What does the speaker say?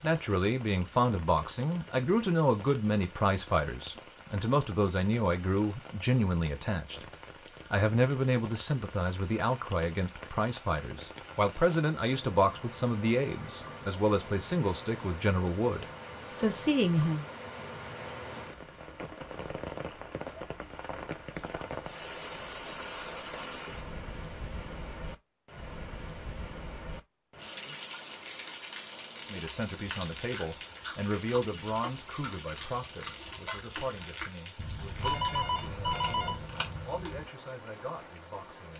Naturally, being fond of boxing, I grew to know a good many prize fighters, and to most of those I knew I grew genuinely attached. I have never been able to sympathize with the outcry against prize fighters. While president, I used to box with some of the aides, as well as play single stick with General Wood. So seeing him. Made a centerpiece on the table and revealed a bronze Kruger by Proctor, which was a parting gift to me. It was very important to me. All the exercise I got was boxing.